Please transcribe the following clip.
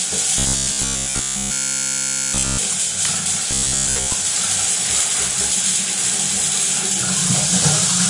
(no speech)